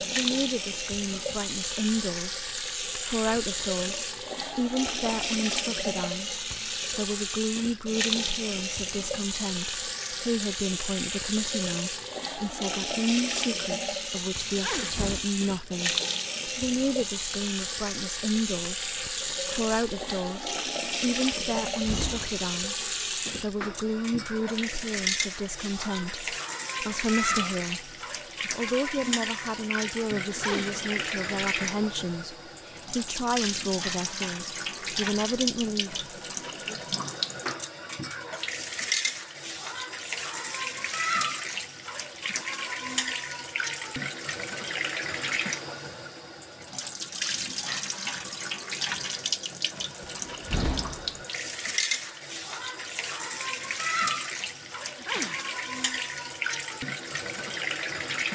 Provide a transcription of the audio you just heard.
They needed the screen of brightness indoors, pour out the soul, even to their uninstructed eyes. There was a gloomy, brooding appearance of discontent. He had been appointed a committee man, and said that only secrets of which the esoteric knew nothing. They needed the screen of brightness indoors, pour out of doors, even to their uninstructed eyes. There was a gloomy, brooding appearance of discontent. As for Mr. Hill, although he had never had an idea of the serious nature of their apprehensions, he triumphed over their fears with an evident relief.